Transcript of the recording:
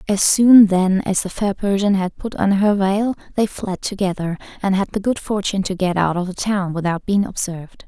As soon then as the fair Persian had put on her veil, they fled together, and had the good fortune to get out of the town without being observed.